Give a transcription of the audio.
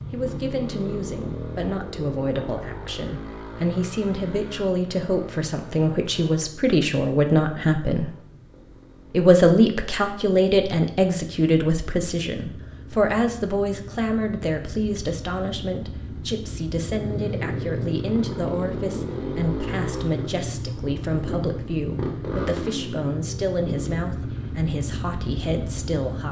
He was given to musing, but not to avoidable action, and he seemed habitually to hope for something which he was pretty sure would not happen. It was a leap calculated and executed with precision, for as the boys clamored their pleased astonishment, Gypsy descended accurately into the orifice and passed majestically from public view, with the fishbone still in his mouth and his haughty head still high.